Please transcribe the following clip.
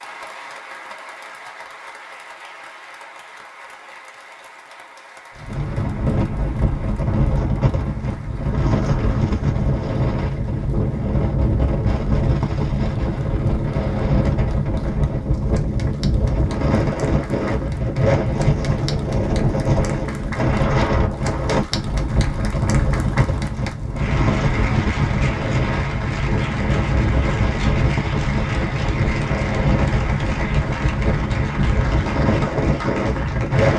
(no speech)